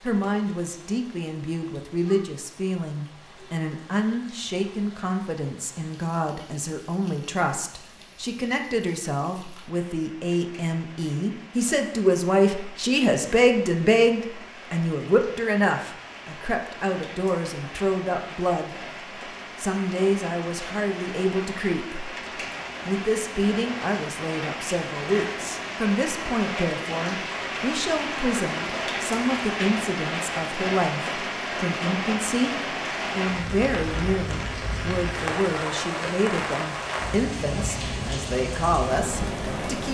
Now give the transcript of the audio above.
Her mind was deeply imbued with religious feeling and an unshaken confidence in God as her only trust. She connected herself with the AME. He said to his wife, "She has begged and begged, and you have whipped her enough." I crept out of doors and throwed up blood. Some days I was hardly able to creep. With this beating, I was laid up several weeks. From this point, therefore, we shall present some of the incidents of her life, from infancy and very nearly, word for word as she related them, infants, as they call us, to keep